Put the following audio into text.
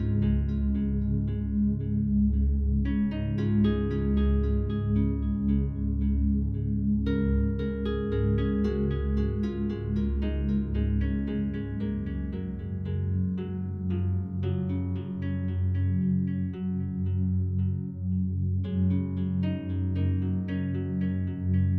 (no speech)